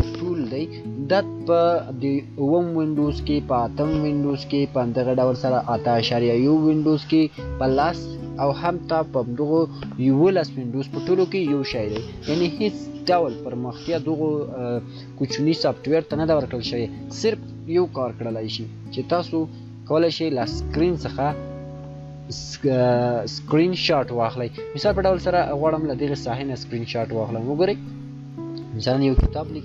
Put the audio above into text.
full دی دا په د اوم وینډوز کې په اتم وینډوز کې په همدغه ډول سره 8.1 وینډوز کې په لاس او هم تا په دغه 11 وینډوز په ټولو کې یو شی دی یعنی هیڅ ډول پرمختیا دغه کوچني سافټویر ته نه ده ورکړل شوی صرف یو کار کړلی شي چې تاسو کولی شئ له سکرین څخه سکرین شاټ واخلئ مثال په ډول سره غواړم له دغې ساحې نه سکرین شاټ واخلم وګورئ مثلا یو کتاب